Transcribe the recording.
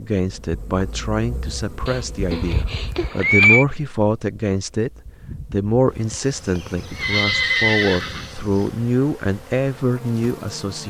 against it by trying to suppress the idea. But the more he fought against it, the more insistently it rushed forward through new and ever new associations.